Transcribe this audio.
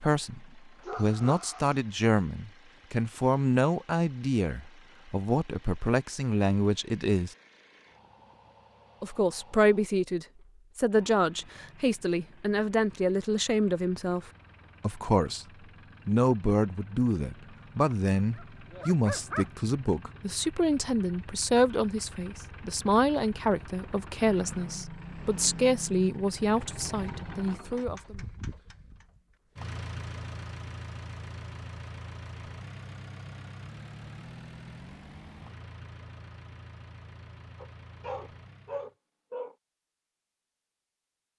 person who has not studied German can form no idea of what a perplexing language it is. Of course, pray be seated, said the judge, hastily and evidently a little ashamed of himself. Of course, no bird would do that, but then you must stick to the book. The superintendent preserved on his face the smile and character of carelessness, but scarcely was he out of sight than he threw off the book.